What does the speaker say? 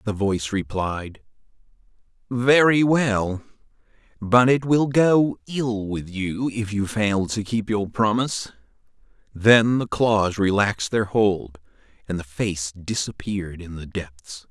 the voice replied. "Very well, but it will go ill with you if you fail to keep your promise." Then the claws relaxed their hold, and the face disappeared in the depths.